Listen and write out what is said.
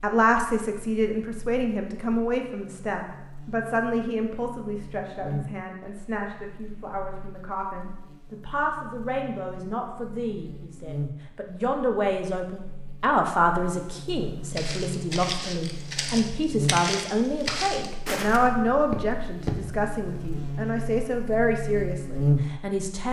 At last they succeeded in persuading him to come away from the step, but suddenly he impulsively stretched out his hand and snatched a few flowers from the coffin. "The path of the rainbow is not for thee," he said, "but yonder way is open." "Our father is a king," said Felicity loftily, "and Peter's father is only a Craig." "But now I've no objection to discussing with you, and I say so very seriously." "And his